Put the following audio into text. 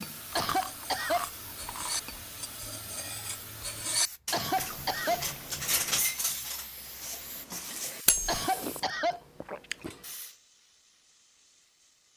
(no speech)